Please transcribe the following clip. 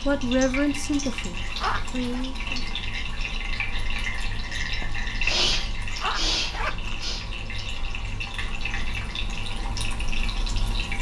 What reverent sympathy for you.